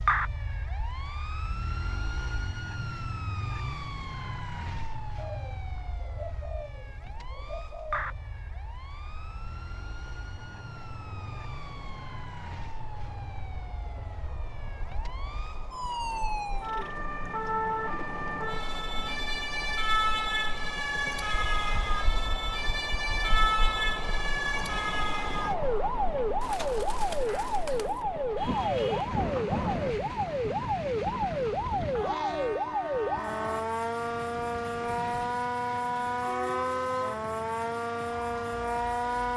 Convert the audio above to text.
(no speech)